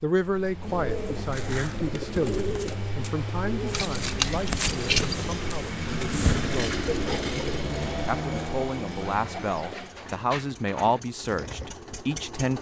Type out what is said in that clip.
The river lay quiet beside the empty distillery, and from time to time a light appeared on some house in the distant road. After the tolling of the last bell, the houses may all be searched, each 10